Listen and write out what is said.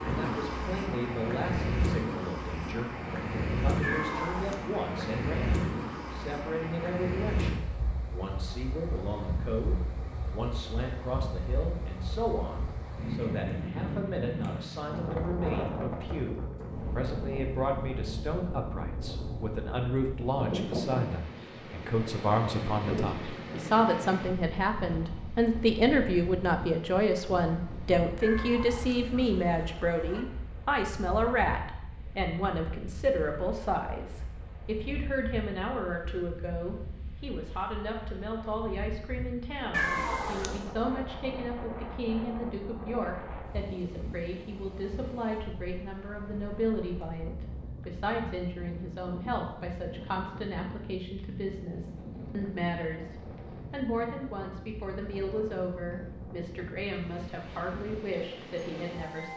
That was plainly the last signal of danger. The buccaneers turned at once and ran, separating in every direction, one seaward along the cove, one slant across the hill, and so on, so that in half a minute not a sign of them remained but few. Presently it brought me to stone uprights, with an unroofed launch beside them, and coats of arms upon the top. He saw that something had happened, and that the interview would not be a joyous one. "Don't think you deceive me, Madge Brodie. I smell a rat, and one of considerable size." If you'd heard him an hour or two ago, he was hot enough to melt all the ice cream in town. He will be so much taken up with the King and the Duke of York that he is afraid he will disoblige a great number of the nobility by it, besides injuring his own health by such constant application to business and matters. And more than once, before the meal was over, Mr. Graham must have heartily wished that he had never